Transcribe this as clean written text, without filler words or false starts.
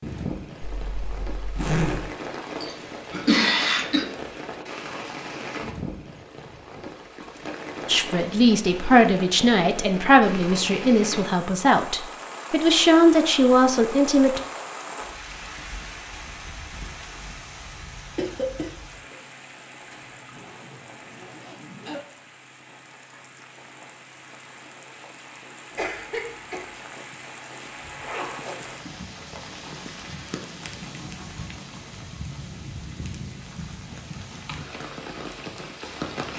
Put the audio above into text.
For at least a part of each night, and probably Mr. Innes will help us out. It was shown that she was an intimate...